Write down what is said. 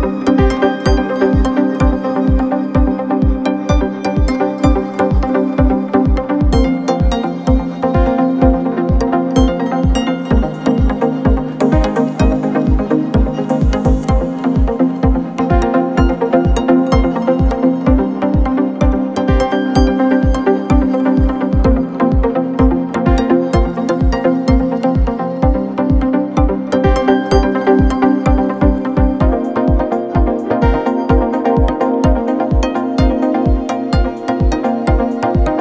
(no speech)